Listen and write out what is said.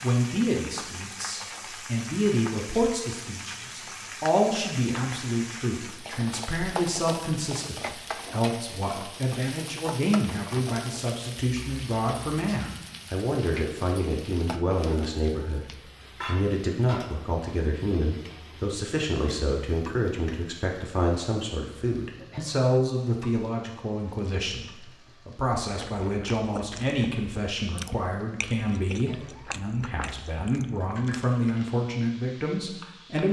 When deity speaks, and deity reports to species, all should be absolute truth, transparently self-consistent. Else what advantage or gain have we by the substitution of God for man? I wondered at finding a human dwelling in this neighborhood, and yet it did not look altogether human, though sufficiently so to encourage me to expect to find some sort of food. Cells of the Theological Inquisition, a process by which almost any confession required can be, and has been, wrung from the unfortunate victims, and